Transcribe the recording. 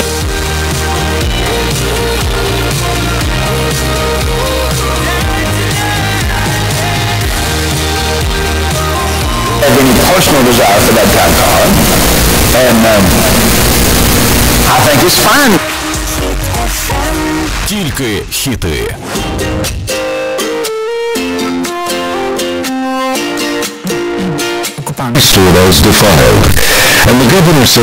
Have any personal desire for that kind of car, and I think it's fine. Тільки хіти. Store was defiled, and the governor said